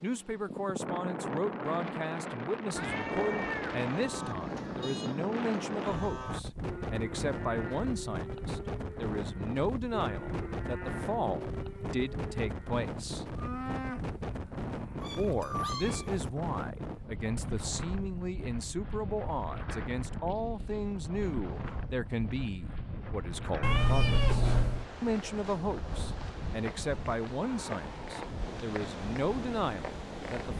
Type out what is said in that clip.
Newspaper correspondents wrote, broadcast, and witnesses reported, and this time there is no mention of a hoax. And except by one scientist, there is no denial that the fall did take place. Or, this is why, against the seemingly insuperable odds, against all things new, there can be what is called progress. Mention of a hoax, and except by one scientist, there is no denial that the